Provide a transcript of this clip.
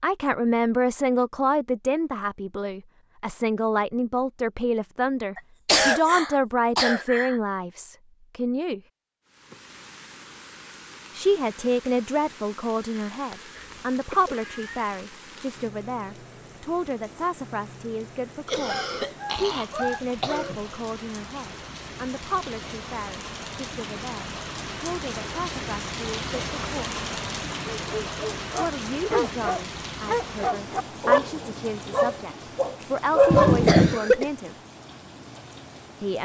I can't remember a single cloud that dimmed the happy blue, a single lightning bolt or peal of thunder to daunt our bright unfearing lives. Can you? She had taken a dreadful cold in her head, and the poplar tree fairy, just over there, told her that sassafras tea is good for cold. She had taken a dreadful cold in her head, and the poplar tree fairy, just over there, told her that sassafras tea is good for cold. "What have you done, Johnny?" asked Herbert, anxious to change the subject, for Elsie's voice had grown plaintive.